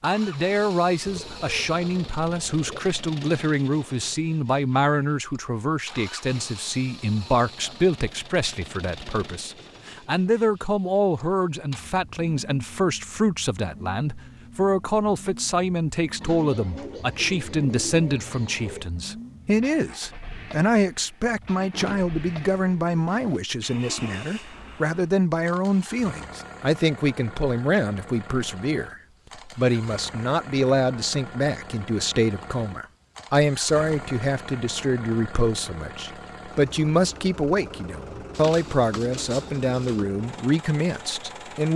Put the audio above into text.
And there rises a shining palace whose crystal glittering roof is seen by mariners who traverse the extensive sea in barks built expressly for that purpose. And thither come all herds and fatlings and first fruits of that land, for O'Connell Fitzsimon takes toll of them, a chieftain descended from chieftains. It is, and I expect my child to be governed by my wishes in this matter, rather than by her own feelings. I think we can pull him round if we persevere. But he must not be allowed to sink back into a state of coma. I am sorry to have to disturb your repose so much, but you must keep awake, you know. Slowly progress up and down the room recommenced.